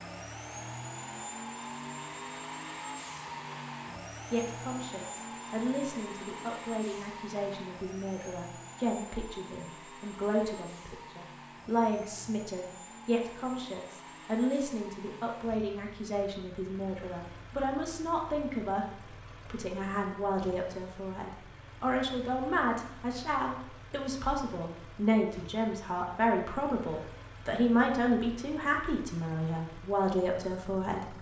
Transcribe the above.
Yet conscious, and listening to the upbraiding accusation of his murderer, Jem pictured him, and gloated on the picture, lying smitten, yet conscious, and listening to the upbraiding accusation of his murderer. "But I must not think of her," putting her hand wildly up to her forehead, "or I shall go mad, I shall." It was possible, nay, to Jem's heart very probable, that he might only be too happy to marry her, wildly up to her forehead.